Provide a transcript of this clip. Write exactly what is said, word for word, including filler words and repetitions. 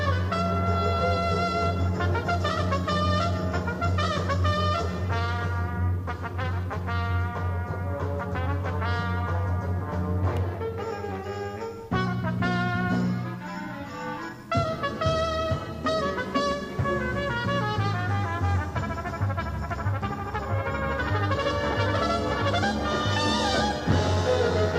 (no speech)